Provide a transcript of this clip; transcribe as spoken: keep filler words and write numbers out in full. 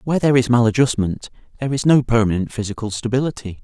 Where there is maladjustment, there is no permanent physical stability.